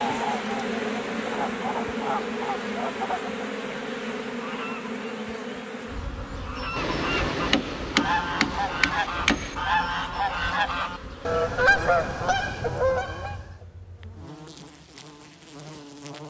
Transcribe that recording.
(no speech)